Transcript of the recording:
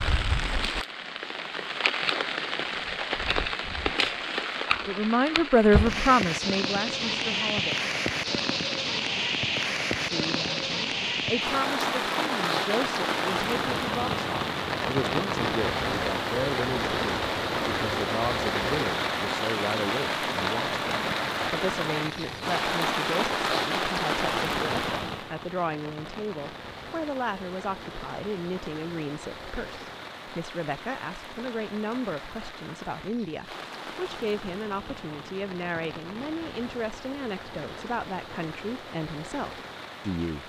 But remind her brother of a promise made last Easter holiday. A promise that he, Joseph, would take her to Boxwood. It was once a gift to that fair little tree, because the dogs of the village were so wide awake and watched them. But this arrangement left Mr. Joseph to catch up with Rebecca at the drawing-room table, where the latter was occupied in knitting a green silk purse. Miss Rebecca asked him a great number of questions about India, which gave him an opportunity of narrating many interesting anecdotes about that country and himself. Do you